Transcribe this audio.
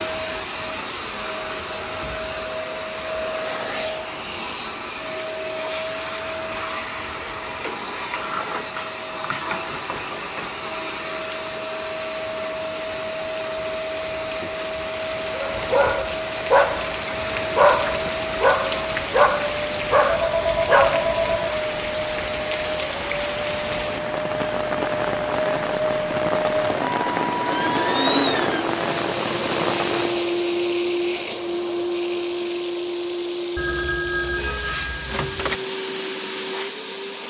(no speech)